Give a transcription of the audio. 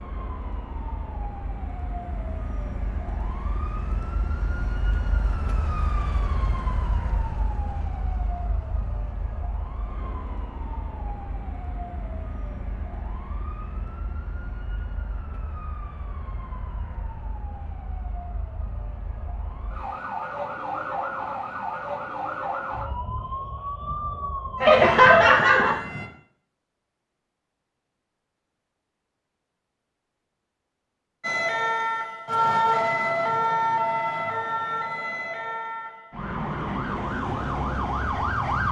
(no speech)